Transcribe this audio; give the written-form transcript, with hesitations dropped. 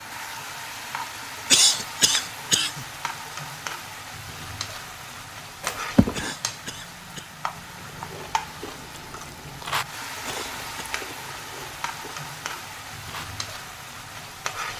(no speech)